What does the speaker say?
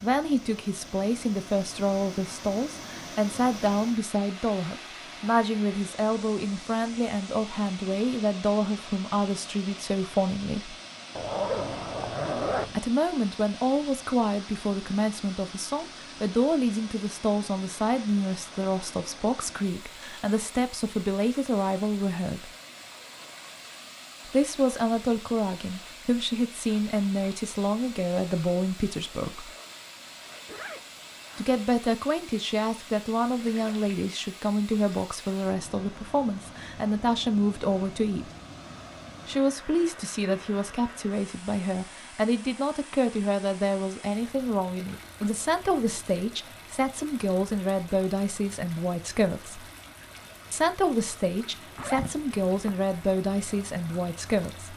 Then he took his place in the first row of the stalls and sat down beside Dolokhov, nudging with his elbow in a friendly and offhand way that Dolokhov whom others treated so fawningly. At a moment when all was quiet before the commencement of a song, a door leading to the stalls on the side nearest the Rostov's box creaked, and the steps of a belated arrival were heard. This was Anatol Kuragin, whom she had seen and noticed long ago at the ball in Petersburg. To get better acquainted, she asked that one of the young ladies should come into her box for the rest of the performance, and Natasha moved over to it. She was pleased to see that he was captivated by her, and it did not occur to her that there was anything wrong in it. In the center of the stage sat some girls in red bodices and white skirts.